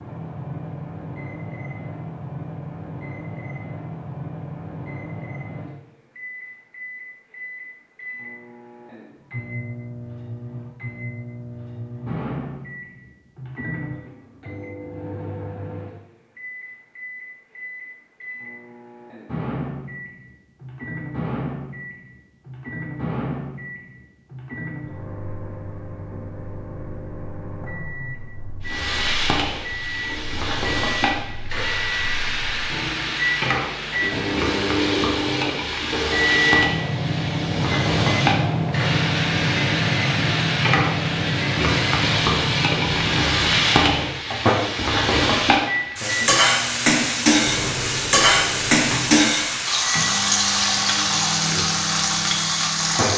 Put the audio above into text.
(no speech)